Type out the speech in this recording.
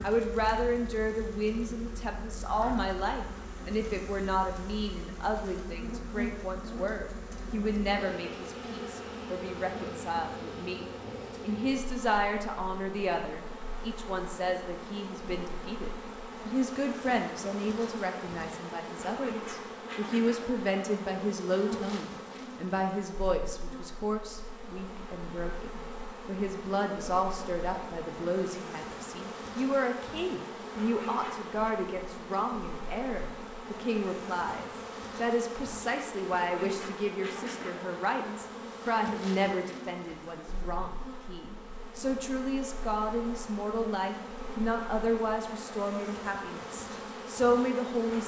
I would rather endure the winds and the tempest all my life, and if it were not a mean and ugly thing to break one's word, he would never make his peace or be reconciled with me. In his desire to honor the other, each one says that he has been defeated, but his good friend was unable to recognize him by his utterance, for he was prevented by his low tone, and by his voice, which was hoarse, weak, and broken, for his blood was all stirred up by the blows he had received. You are a king, and you ought to guard against wrong and error. The king replies, that is precisely why I wish to give your sister her rights, for I have never defended what is wrong with he. So truly as God in this mortal life cannot otherwise restore me to happiness, so may the Holy